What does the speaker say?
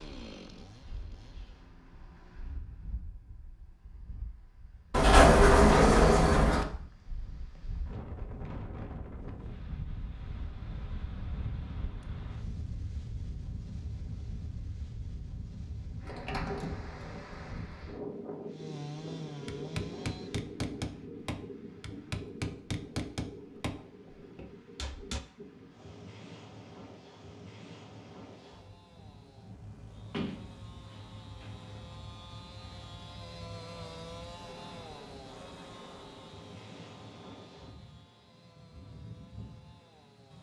(no speech)